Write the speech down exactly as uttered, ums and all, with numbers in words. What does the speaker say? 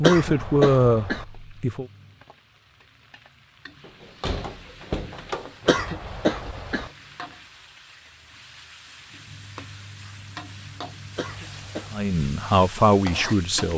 What if it were before? How far we should sail.